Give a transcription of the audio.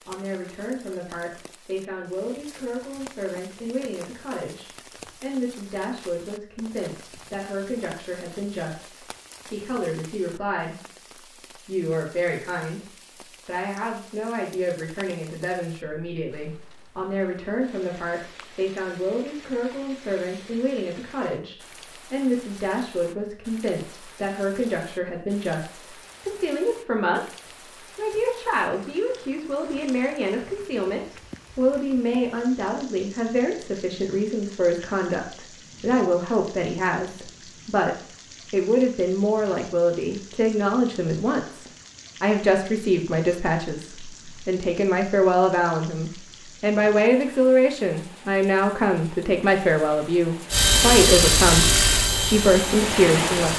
On their return from the park, they found Willoughby's clerical servant in waiting at the cottage, and Mrs. Dashwood was convinced that her conjecture had been just. He colored as he replied, "You are very kind, but I have no idea of returning into Devonshire immediately." On their return from the park, they found Willoughby's clerical servant in waiting at the cottage, and Mrs. Dashwood was convinced that her conjecture had been just. "Concealing it from us? My dear child, do you accuse Willoughby and Marianne of concealment?" "Willoughby may undoubtedly have very sufficient reasons for his conduct, and I will hope that he has. But it would have been more like Willoughby to acknowledge them at once. I have just received my dispatches, and taken my farewell of Allenham, and by way of exhilaration, I am now come to take my farewell of you." Quite overcome, she burst into tears and left